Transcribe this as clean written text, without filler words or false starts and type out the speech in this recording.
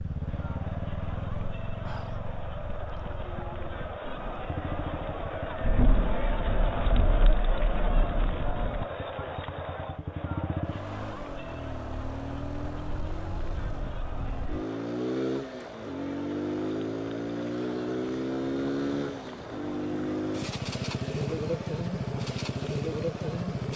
(no speech)